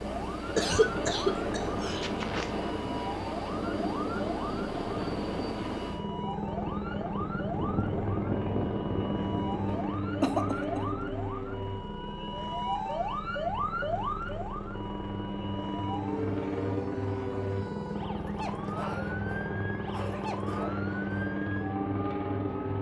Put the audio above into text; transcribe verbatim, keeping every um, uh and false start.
(no speech)